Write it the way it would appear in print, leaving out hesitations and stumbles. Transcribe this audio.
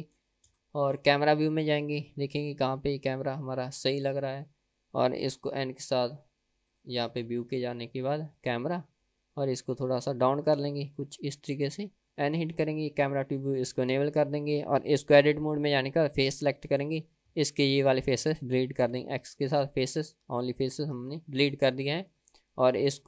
और camera view में जाएंगे, देखेंगे कहाँ पे कैमरा हमारा सही लग रहा है और इसको एन के साथ यहाँ पे व्यू के जाने के बाद कैमरा और इसको थोड़ा सा डाउन कर लेंगे कुछ इस तरीके से, एन हिट करेंगे, कैमरा टू व्यू इसको इनेबल कर देंगे और इसको एडिट मोड में जाने का फेस सेलेक्ट करेंगे, इसके ये वाले फेसेस डिलीट कर देंगे, एक्स के साथ फेसेस ओनली फेसेस हमने डिलीट कर दिया है और इसको